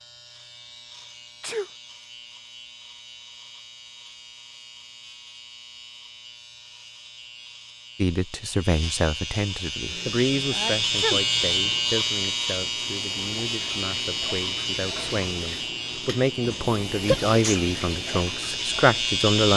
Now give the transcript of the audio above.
2. Proceeded to survey himself attentively. The breeze was fresh and quite steady, filtering itself through the denuded mass of twigs without swaying them, but making the point of each ivy leaf on the trunks scratch its underlying